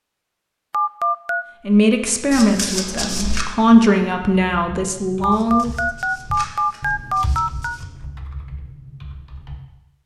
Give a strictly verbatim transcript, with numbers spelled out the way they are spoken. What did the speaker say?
and made experiments with them, conjuring up now this long